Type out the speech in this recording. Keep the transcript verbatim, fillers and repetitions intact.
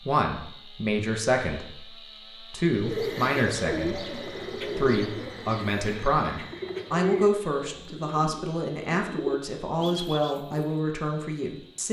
one. Major second. two. Minor second. three. Augmented prime. I will go first to the hospital, and afterwards, if all is well, I will return for you.